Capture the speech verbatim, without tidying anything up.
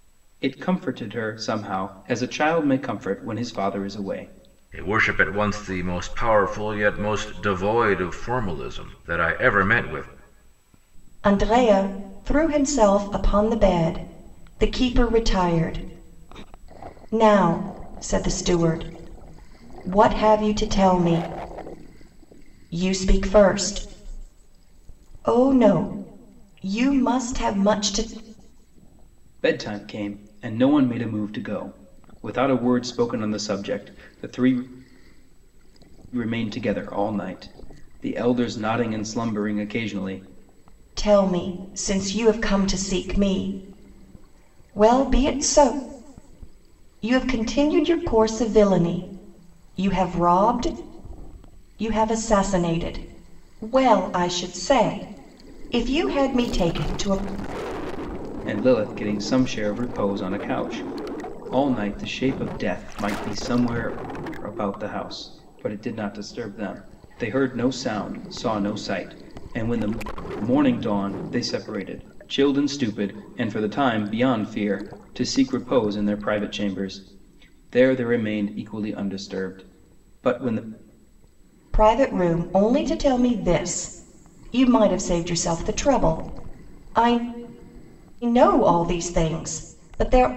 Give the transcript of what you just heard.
It comforted her, somehow, as a child may comfort when his father is away. A worship at once the most powerful, yet most devoid of formalism that I ever met with. Andrea threw himself upon the bed. The keeper retired. "Now," said the steward, "what have you to tell me?" "You speak first." "Oh, no. You must have much to—" Bedtime came, and no one made a move to go. Without a word spoken on the subject, the three remained together all night, the elders nodding and slumbering occasionally. "Tell me, since you have come to seek me." "Well, be it so. You have continued your course of villainy. You have robbed. You have assassinated. Well, I should say, if you had me taken to a—" and Lilith getting some share of repose on a couch. All night the shape of death might be somewhere about the house, but it did not disturb them. They heard no sound, saw no sight, and when the morning dawned they separated, chilled and stupid, and for the time beyond fear, to seek repose in their private chambers. There they remained equally undisturbed. But when the private room, only to tell me this, you might have saved yourself the trouble. I know all these things, but there